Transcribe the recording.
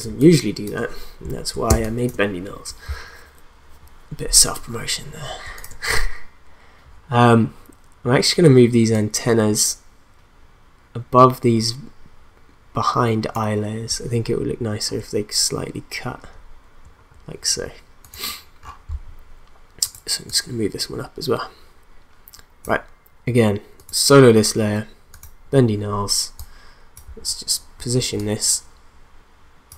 doesn't usually do that, and that's why I made bendy mills. A bit of self-promotion there. I'm actually going to move these antennas above these behind eye layers. I think it would look nicer if they slightly cut, like so. So I'm just going to move this one up as well. Right, again, solo this layer, bendy nulls. Let's just position this